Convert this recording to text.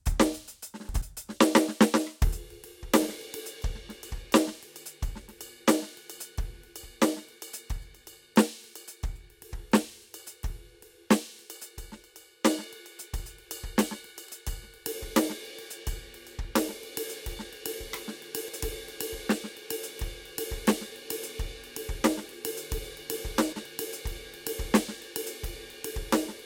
(no speech)